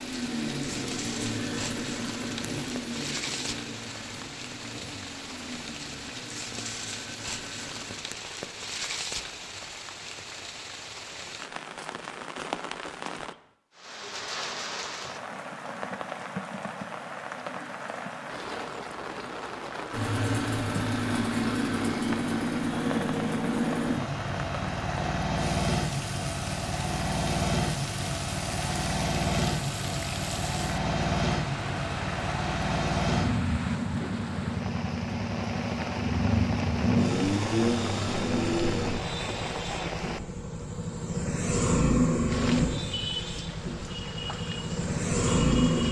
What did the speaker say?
(no speech)